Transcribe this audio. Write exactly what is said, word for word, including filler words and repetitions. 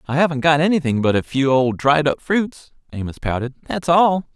I haven't got anything but a few old dried up fruits, Amos pouted. That's all.